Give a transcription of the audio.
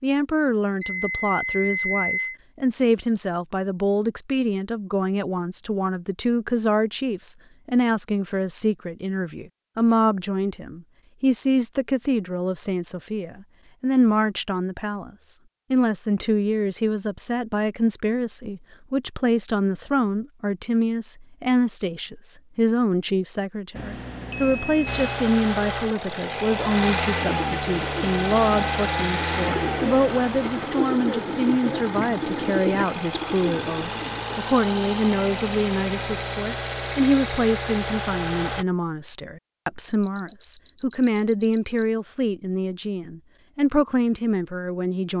The emperor learnt of the plot through his wife, and saved himself by the bold expedient of going at once to one of the 2 Khazar chiefs and asking for a secret interview. A mob joined him. He seized the cathedral of St. Sophia, and then marched on the palace. In less than 2 years he was upset by a conspiracy which placed on the throne Artemius Anastasius, his own chief secretary. To replace Justinian by Philippicus was only to substitute King Log for King Sword. The boat weathered the storm, and Justinian survived to carry out his cruel oath. Accordingly, the nose of Leonidas was slit, and he was placed in confinement in a monastery. Apsimarus, who commanded the imperial fleet in the Aegean, and proclaimed him emperor when he joined